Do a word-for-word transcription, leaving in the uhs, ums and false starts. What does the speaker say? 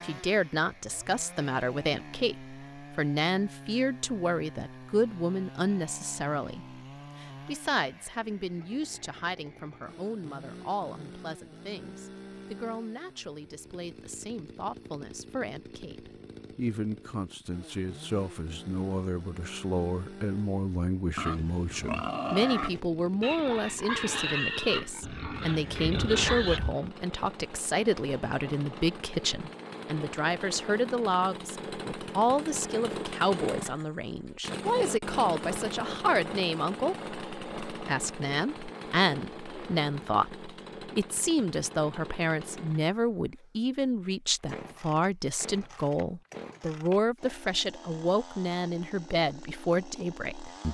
She dared not discuss the matter with Aunt Kate, for Nan feared to worry that good woman unnecessarily. Besides, having been used to hiding from her own mother all unpleasant things, the girl naturally displayed the same thoughtfulness for Aunt Kate. Even constancy itself is no other but a slower and more languishing motion. Many people were more or less interested in the case, and they came to the Sherwood home and talked excitedly about it in the big kitchen, and the drivers herded the logs with all the skill of cowboys on the range. "Why is it called by such a hard name, Uncle?" asked Nan, and Nan thought. It seemed as though her parents never would even reach that far distant goal. The roar of the freshet awoke Nan in her bed before daybreak.